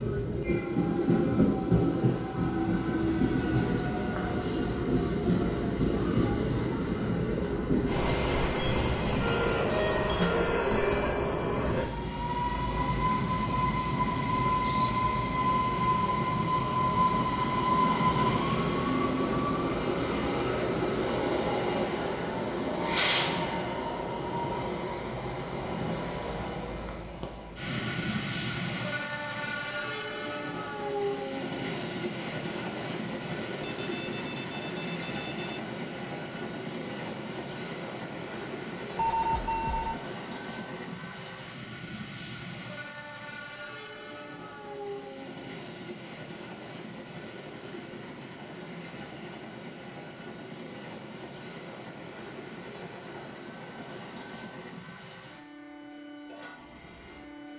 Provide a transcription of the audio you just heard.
(no speech)